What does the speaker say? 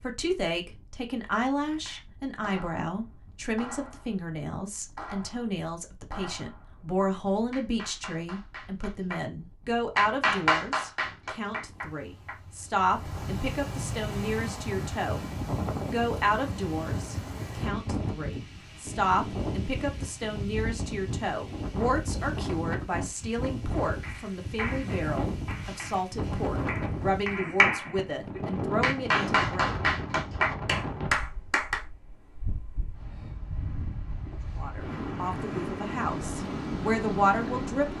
For toothache, take an eyelash, an eyebrow, trimmings of the fingernails, and toenails of the patient. Bore a hole in a beech tree and put them in. Go out of doors, count 3. Stop and pick up the stone nearest to your toe. Go out of doors, count 3. Stop and pick up the stone nearest to your toe. Warts are cured by stealing pork from the family barrel of salted pork, rubbing the warts with it, and throwing it into the ground. Water off the roof of a house, where the water will drip